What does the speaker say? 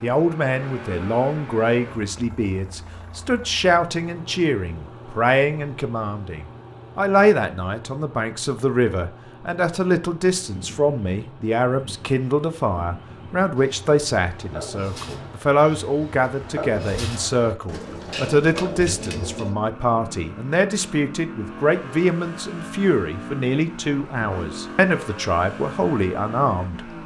The old men with their long grey grisly beards stood shouting and cheering, praying and commanding. I lay that night on the banks of the river, and at a little distance from me the Arabs kindled a fire, round which they sat in a circle. The fellows all gathered together in circle at a little distance from my party, and there disputed with great vehemence and fury for nearly 2 hours. Men of the tribe were wholly unarmed,